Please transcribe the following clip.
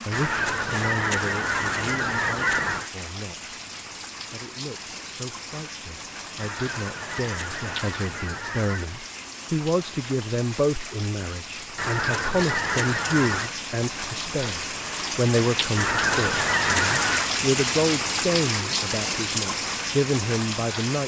I wished to know whether it was really Baldpate or not, but it looked so frightful I did not dare to hazard the experiment. He was to give them both in marriage, and had promised them jewels and to spare, when they were come to court, with a gold chain about his neck, given him by the knight